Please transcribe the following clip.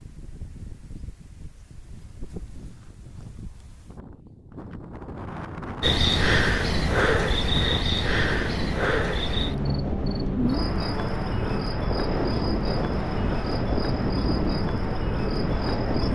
(no speech)